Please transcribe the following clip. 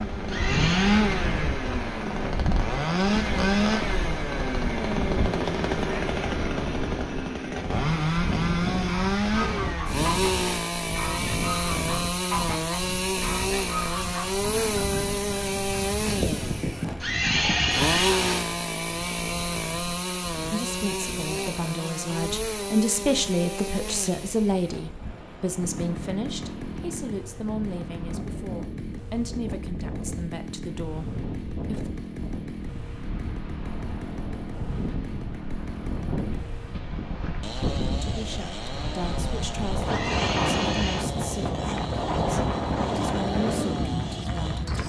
Indispensable if the bundle is large, and especially if the purchaser is a lady. Business being finished, he salutes them on leaving as before, and never conducts them back to the door. To be shut, dance which tries the most civil. It is when you saw